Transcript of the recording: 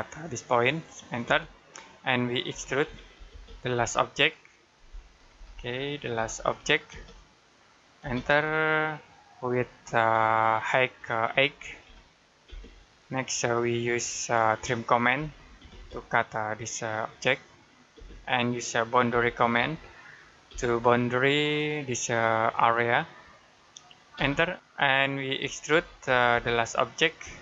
this point, enter, and we extrude the last object. Okay, the last object, enter, with height 8. Next we use trim command to cut this object, and use boundary command to boundary this area, enter, and we extrude the last object